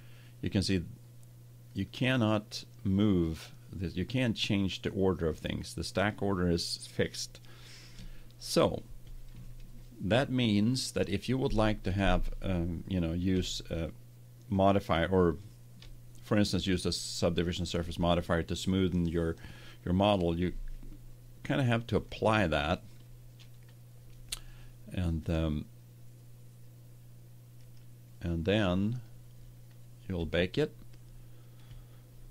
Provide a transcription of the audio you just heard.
you can see you cannot move this. You can't change the order of things. The stack order is fixed. So that means that if you would like to have use a modifier, or for instance use a subdivision surface modifier to smoothen your model, you kind of have to apply that. And then you'll bake it.